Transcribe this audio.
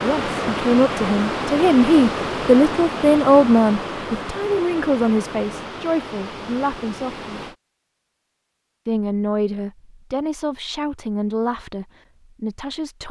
Ross came up to him. To him, he, the little thin old man, with tiny wrinkles on his face, joyful and laughing softly. Thing annoyed her. Denisov's shouting and laughter, Natasha's